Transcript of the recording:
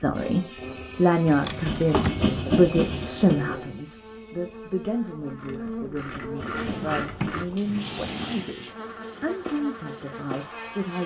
Sorry. Lanyard cut in. But it so happens that the gentleman who has the winter meeting above came in when I did, and can testify that I